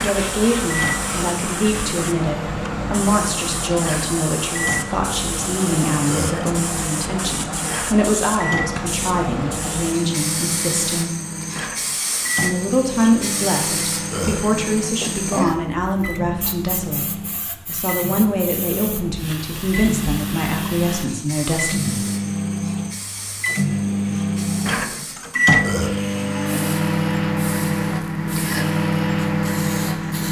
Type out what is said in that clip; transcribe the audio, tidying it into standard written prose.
What it gave me, and I could weep to admit it, a monstrous joy to know that Teresa thought she was leading Alan with her own intention, when it was I who was contriving, arranging, insisting. In the little time that was left, before Teresa should be gone and Alan bereft and desolate, I saw the one way that lay open to me to convince them of my acquiescence in their destiny.